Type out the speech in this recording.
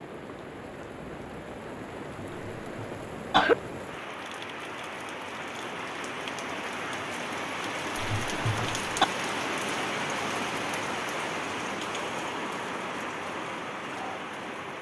(no speech)